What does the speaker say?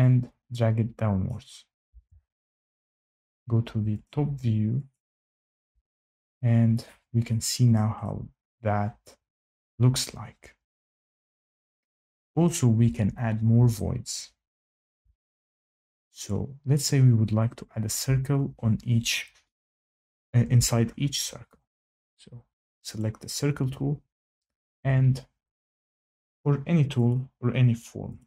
and drag it downwards. Go to the top view, and we can see now how that looks like. Also, we can add more voids. So let's say we would like to add a circle on each, inside each circle. So select the circle tool, and or any tool or any form.